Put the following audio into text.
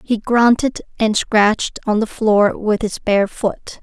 He grunted and scratched on the floor with his bare foot.